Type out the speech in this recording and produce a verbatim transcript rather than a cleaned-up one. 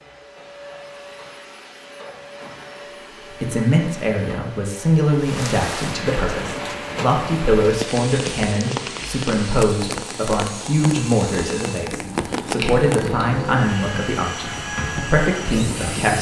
Its immense area was singularly adapted to the purpose. Lofty pillars formed of cannon, superimposed upon huge mortars at the base, supported the fine ironwork of the arches. A perfect piece of cast